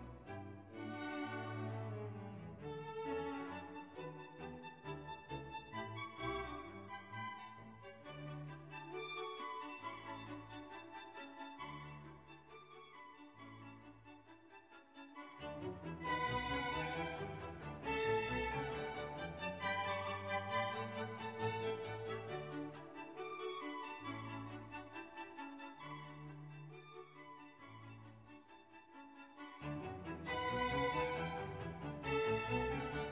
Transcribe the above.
(no speech)